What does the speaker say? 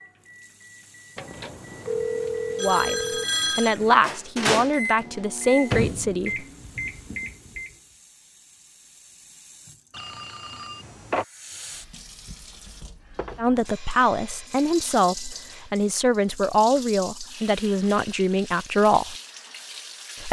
wide, and at last he wandered back to the same great city. Found that the palace and himself and his servants were all real, and that he was not dreaming after all.